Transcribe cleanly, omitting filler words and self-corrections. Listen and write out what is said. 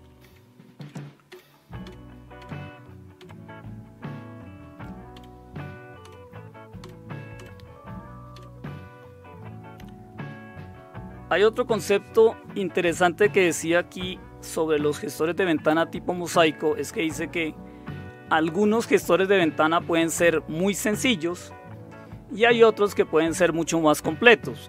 Hay otro concepto interesante que decía aquí sobre los gestores de ventana tipo mosaico, es que dice que algunos gestores de ventana pueden ser muy sencillos y hay otros que pueden ser mucho más completos.